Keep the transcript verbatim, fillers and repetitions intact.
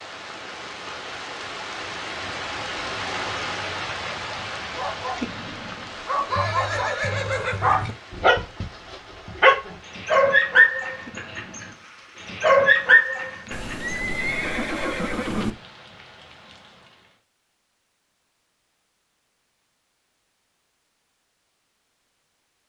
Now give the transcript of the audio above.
(no speech)